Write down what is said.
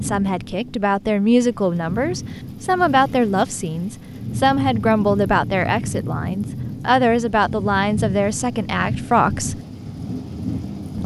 Some had kicked about their musical numbers, some about their love scenes, some had grumbled about their exit lines, others about the lines of their second act frocks.